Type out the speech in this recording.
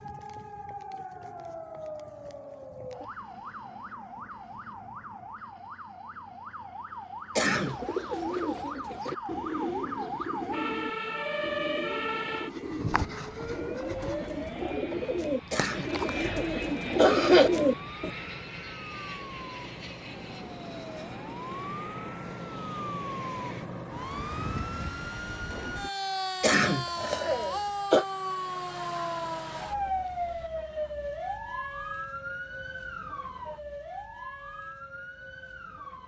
(no speech)